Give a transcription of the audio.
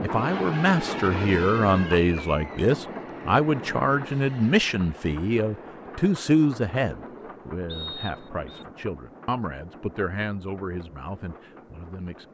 If I were master here on days like this, I would charge an admission fee of 2 sous a head, with half price for children." Comrades put their hands over his mouth, and one of them exclaimed,